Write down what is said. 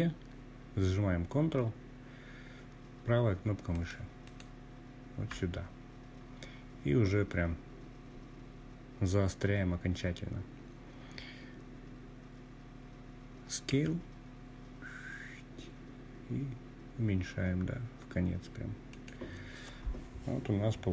Зажимаем Ctrl, правая кнопка мыши. Вот сюда. И уже прям заостряем окончательно. Scale. И уменьшаем, да, в конец прям. Вот у нас получается.